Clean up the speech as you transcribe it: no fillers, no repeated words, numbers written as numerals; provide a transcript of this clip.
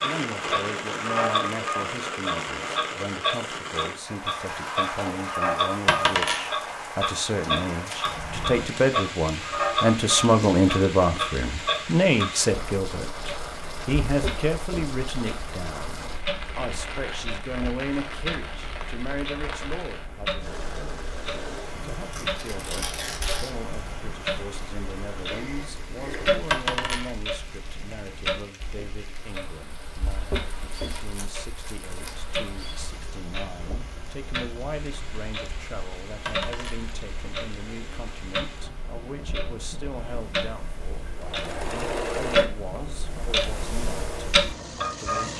One method that more natural history models around the comfortable, sympathetic companions and the owner of which, at a certain age, to take to bed with one, and to smuggle into the bathroom. Nay, said Gilbert, he has carefully written it down. I expect she's going away in a carriage to marry the rich lord. Perhaps Gilbert, Colonel of the British forces in the Netherlands, was pouring over the manuscript narrative of David Ingram, 1668 to 69, taking the widest range of travel that had ever been taken in the new continent, of which it was still held doubtful whether it was or was not.